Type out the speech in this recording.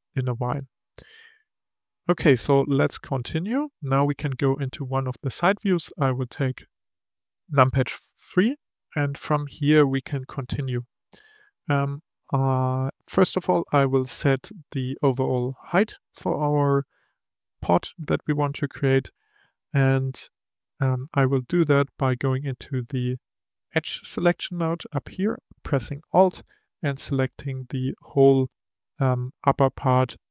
in a while. Okay, so let's continue. Now we can go into one of the side views. I will take numpage 3, and from here we can continue. First of all, I will set the overall height for our pod that we want to create, and I will do that by going into the edge selection node up here, pressing Alt and selecting the whole upper part